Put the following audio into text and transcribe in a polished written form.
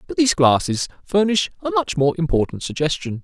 but these glasses furnish a much more important suggestion.